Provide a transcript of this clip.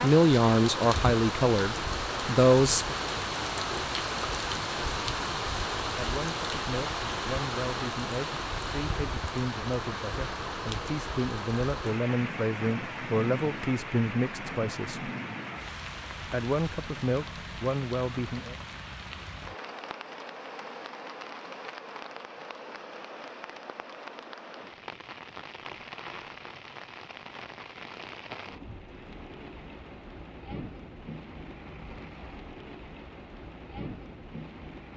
Mill yarns are highly colored. Those add 1 cup of milk, 1 well-beaten egg, 3 tablespoons of melted butter, and a teaspoon of vanilla or lemon flavoring, or a level teaspoon of mixed spices. Add 1 cup of milk, 1 well-beaten egg.